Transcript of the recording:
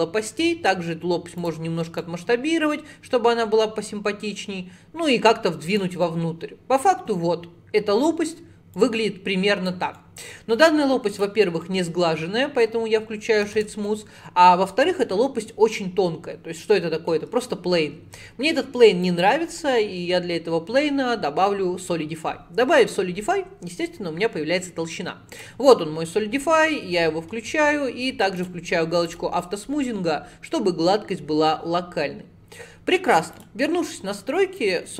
лопастей. Также эту лопасть можно немножко отмасштабировать, чтобы она была посимпатичней. Ну и как-то вдвинуть вовнутрь. По факту вот, эта лопасть выглядит примерно так. Но данная лопасть, во-первых, не сглаженная, поэтому я включаю Shade Smooth, а во-вторых, эта лопасть очень тонкая. То есть, что это такое? Это просто плейн. Мне этот плейн не нравится, и я для этого плейна добавлю Solidify. Добавив Solidify, естественно, у меня появляется толщина. Вот он, мой Solidify, я его включаю, и также включаю галочку автосмузинга, чтобы гладкость была локальной. Прекрасно. Вернувшись в настройки,